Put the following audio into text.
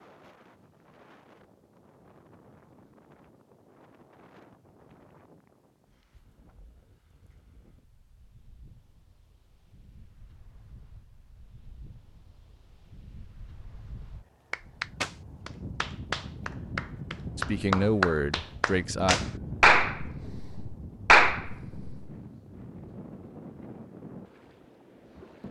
Speaking no word, Drake's eye.